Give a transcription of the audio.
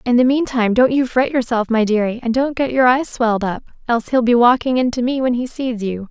In the meantime, don't you fret yourself, my dearie, and don't get your eyes swelled up, else he'll be walking into me when he sees you.